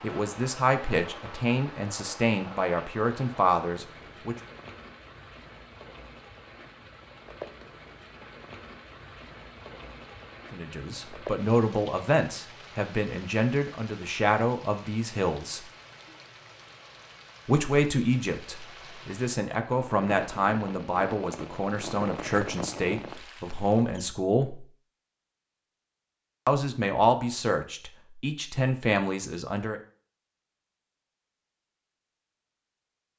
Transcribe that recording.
It was this high pitch, attained and sustained by our Puritan fathers, which but notable events have been engendered under the shadow of these hills. Which way to Egypt? Is this an echo from that time when the Bible was the cornerstone of church and state, of home and school? Houses may all be searched. Each 10 families is under